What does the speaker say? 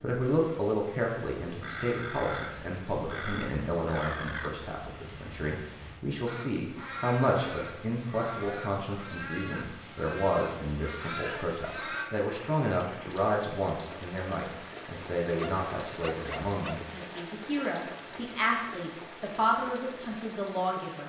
But if we look a little carefully into the state of politics and public opinion in Illinois in the first half of this century, we shall see how much of inflexible conscience and reason there was in this simple protest. They were strong enough to rise once in their might and say they would not have slavery among them. The hero, the athlete, the father of his country, the lawgiver,